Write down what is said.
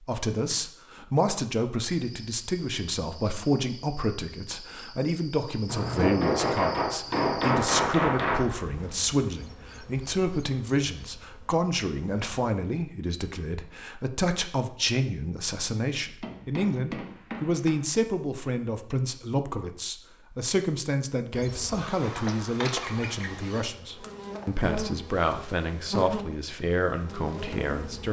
After this, Master Joe proceeded to distinguish himself by forging opera tickets and even documents of various kinds, indiscriminate pilfering and swindling, interpreting visions, conjuring, and finally, it is declared, a touch of genuine assassination. In England, he was the inseparable friend of Prince Lobkowitz, a circumstance that gave some colour to his alleged connection with the Russians. He passed his brow, fanning softly his fair uncombed hair and